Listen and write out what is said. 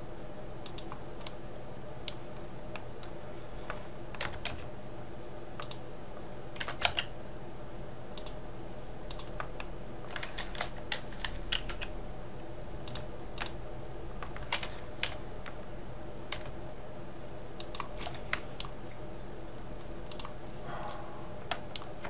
(no speech)